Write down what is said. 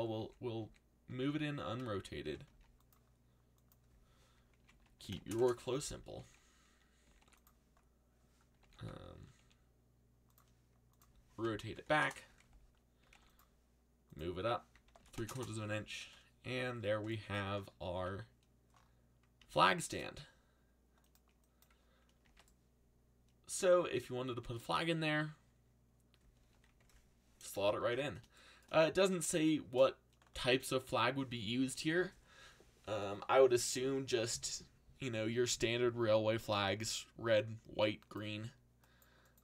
We'll move it in unrotated. Keep your workflow simple. Rotate it back. Move it up 3/4 of an inch. And there we have our flag stand. So if you wanted to put a flag in there, slot it right in. It doesn't say what types of flag would be used here. I would assume just, you know, your standard railway flags, red, white, green.